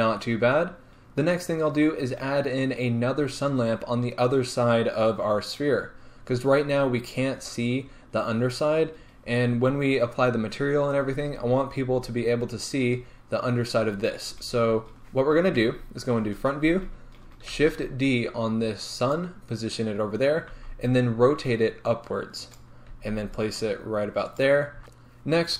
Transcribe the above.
Not too bad. The next thing I'll do is add in another sun lamp on the other side of our sphere, because right now we can't see the underside, and when we apply the material and everything, I want people to be able to see the underside of this. So what we're going to do is go into front view, Shift D on this sun, position it over there, and then rotate it upwards, and then place it right about there. Next,